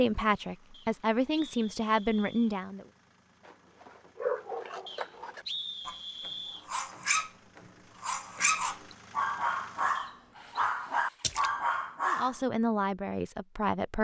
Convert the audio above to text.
St. Patrick, as everything seems to have been written down. Also in the libraries of private persons.